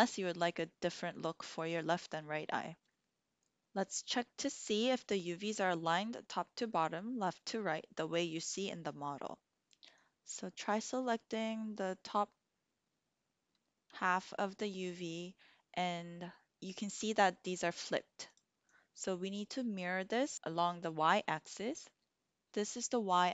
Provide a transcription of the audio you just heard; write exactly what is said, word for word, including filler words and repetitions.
unless you would like a different look for your left and right eye. Let's check to see if the U Vs are aligned top to bottom, left to right, the way you see in the model. So try selecting the top half of the U V, and you can see that these are flipped. So we need to mirror this along the y-axis. This is the y